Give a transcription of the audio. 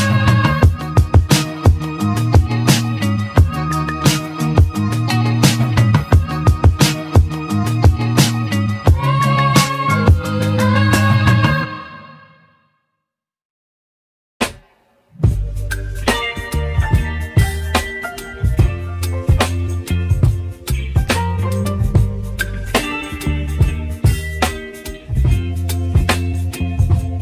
(no speech)